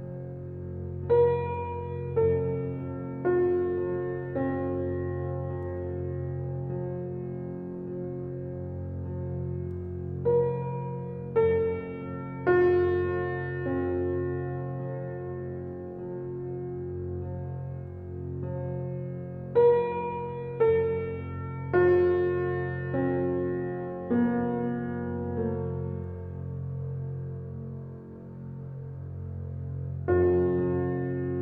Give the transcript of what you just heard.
(no speech)